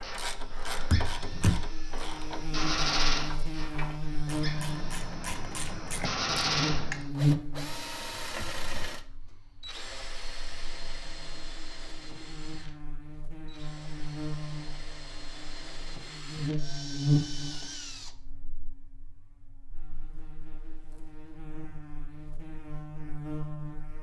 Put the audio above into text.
(no speech)